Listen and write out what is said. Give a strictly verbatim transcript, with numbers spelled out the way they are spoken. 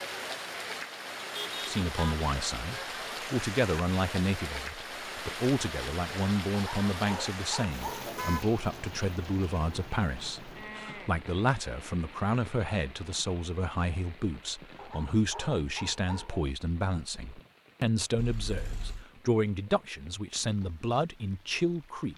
Seen upon the Y side, altogether unlike a native of it, but altogether like one born upon the banks of the Seine and brought up to tread the boulevards of Paris, like the latter from the crown of her head to the soles of her high-heeled boots, on whose toes she stands poised and balancing. Shenstone observes, drawing deductions which send the blood in chill creep